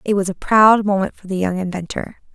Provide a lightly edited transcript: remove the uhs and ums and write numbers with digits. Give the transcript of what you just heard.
It was a proud moment for the young inventor.